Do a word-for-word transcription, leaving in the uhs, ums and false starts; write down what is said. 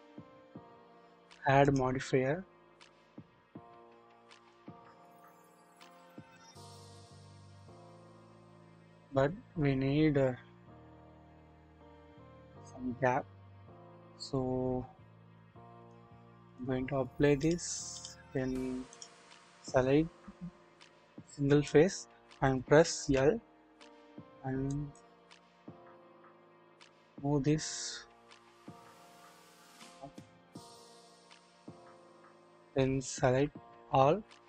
add modifier, but we need uh, some gap, so I'm going to apply this, then select single face and press L and move this up. Then select all